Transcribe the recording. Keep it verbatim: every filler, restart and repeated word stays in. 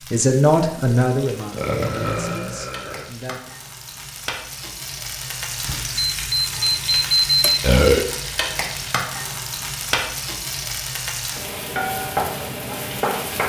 Is it not another remarkable instance that